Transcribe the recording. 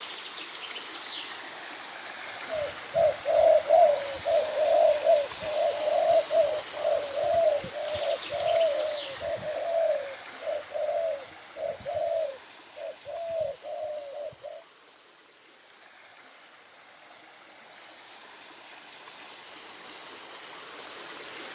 (no speech)